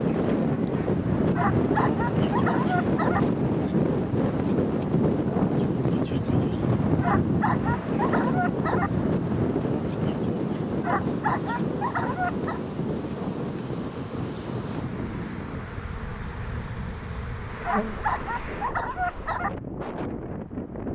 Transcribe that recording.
(no speech)